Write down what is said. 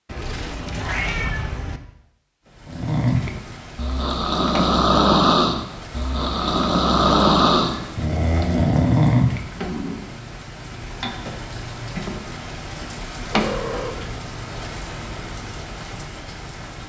(no speech)